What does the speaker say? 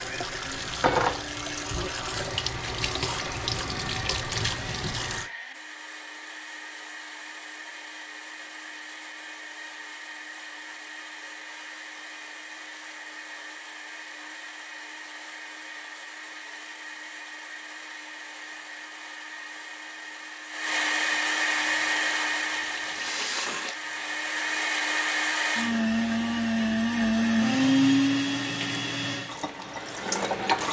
(no speech)